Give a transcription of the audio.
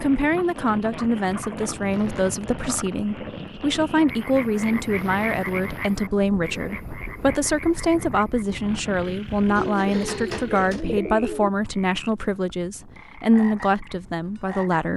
Comparing the conduct and events of this reign with those of the preceding, we shall find equal reason to admire Edward and to blame Richard, but the circumstance of opposition surely will not lie in the strict regard paid by the former to national privileges, and the neglect of them by the latter.